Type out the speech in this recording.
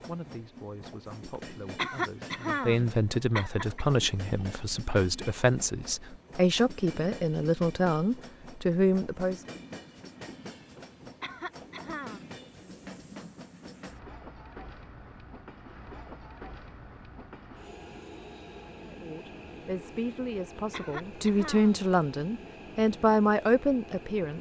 One of these boys was unpopular with others, and they invented a method of punishing him for supposed offences. A shopkeeper in a little town, to whom the post... as speedily as possible to return to London, and by my open appearance